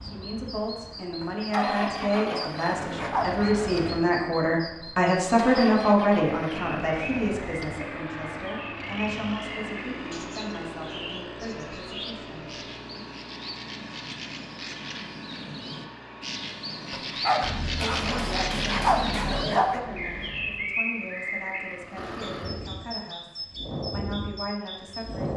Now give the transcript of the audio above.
He means a bolt, and the money I have today is the last I shall ever receive from that quarter. I have suffered enough already on account of that hideous business at Winchester, and I shall most physically defend myself from any further persecution. For 20 years had acted as cashier for the Calcutta House. Might not be wide enough to separate